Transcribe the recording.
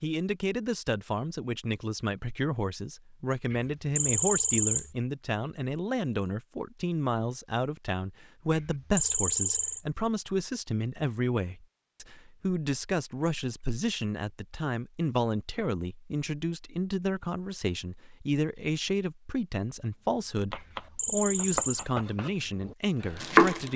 He indicated the stud farms at which Nicholas might procure horses, recommended to him a horse dealer in the town and a landowner 14 miles out of town who had the best horses, and promised to assist him in every way. Who discussed Russia's position at the time, involuntarily introduced into their conversation either a shade of pretense and falsehood, or useless condemnation and anger directed